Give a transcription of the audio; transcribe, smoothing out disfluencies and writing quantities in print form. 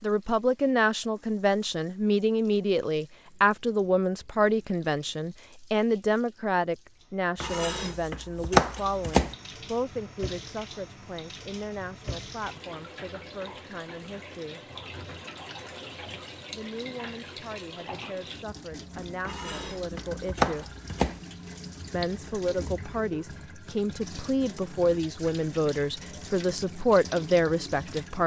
The Republican National Convention, meeting immediately after the Women's Party Convention, and the Democratic National Convention the week following, both included suffrage planks in their national platforms for the first time in history. The new Woman's Party had declared suffrage a national political issue. Men's political parties came to plead before these women voters for the support of their respective parties.